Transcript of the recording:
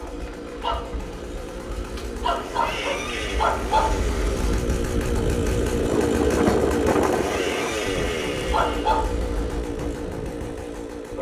(no speech)